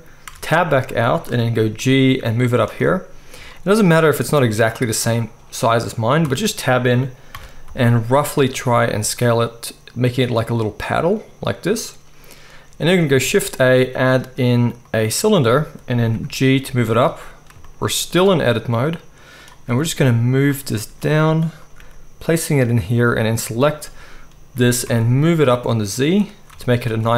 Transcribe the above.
tab back out and then go G and move it up here. It doesn't matter if it's not exactly the same size as mine, but just tab in and roughly try and scale it, making it like a little paddle like this. And then you can go Shift A, add in a cylinder, and then G to move it up. We're still in edit mode, and we're just going to move this down, placing it in here, and then select this and move it up on the Z to make it a nice